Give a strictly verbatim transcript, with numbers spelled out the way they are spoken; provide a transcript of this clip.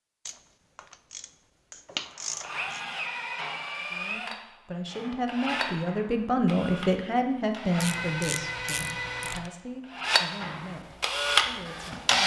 But I shouldn't have met the other big bundle if it hadn't have been for this capacity. I wouldn't have met.